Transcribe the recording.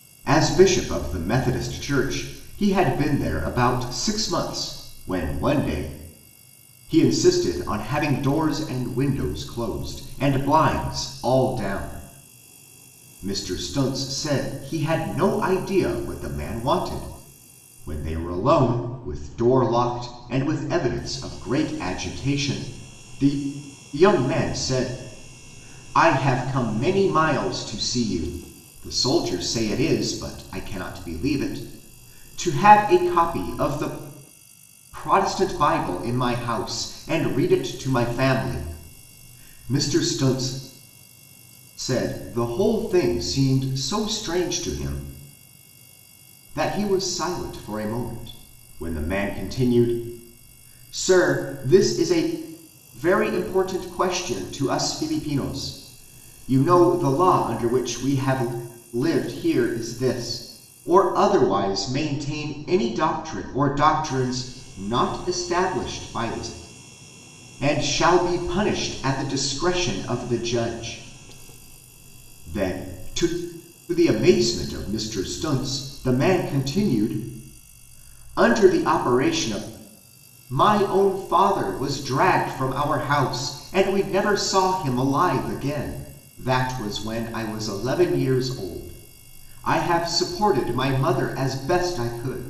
As bishop of the Methodist Church, he had been there about 6 months, when one day he insisted on having doors and windows closed and blinds all down. Mr. Stuntz said he had no idea what the man wanted. When they were alone, with door locked and with evidence of great agitation, the young man said, "I have come many miles to see you. The soldiers say it is, but I cannot believe it. To have a copy of the Protestant Bible in my house and read it to my family." Mr. Stuntz said the whole thing seemed so strange to him that he was silent for a moment, when the man continued, "Sir, this is a very important question to us Filipinos. You know the law under which we have lived here is this: or otherwise maintain any doctrine or doctrines not established by this, and shall be punished at the discretion of the judge." Then, to the amazement of Mr. Stuntz, the man continued, "Under the operation of my own father was dragged from our house, and we never saw him alive again. That was when I was 11 years old. I have supported my mother as best I could.